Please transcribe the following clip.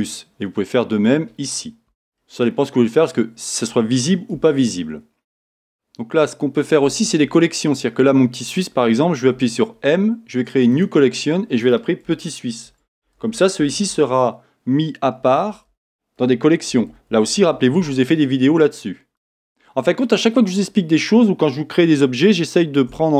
Et vous pouvez faire de même ici. Ça dépend de ce que vous voulez faire, parce que ça soit visible ou pas visible. Donc là, ce qu'on peut faire aussi, c'est des collections. C'est-à-dire que là, mon petit Suisse, par exemple, je vais appuyer sur M, je vais créer New Collection et je vais l'appeler Petit Suisse. Comme ça, celui-ci sera mis à part dans des collections. Là aussi, rappelez-vous que je vous ai fait des vidéos là-dessus. En fin de compte, à chaque fois que je vous explique des choses ou quand je vous crée des objets, j'essaye de prendre